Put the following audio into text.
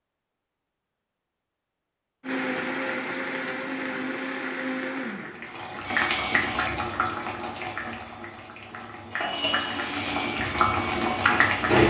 (no speech)